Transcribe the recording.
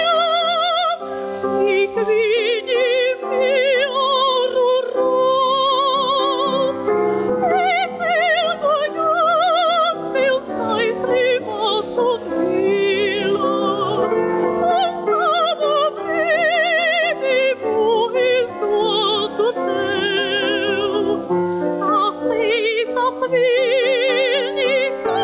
(no speech)